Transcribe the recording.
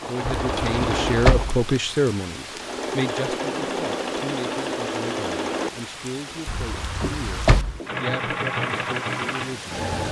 Wood had retained a share of Popish ceremonies, made justice of court 2 acres of land, and schools were placed 2 years, yet understood the religion.